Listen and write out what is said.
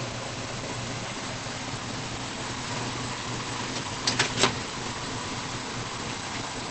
(no speech)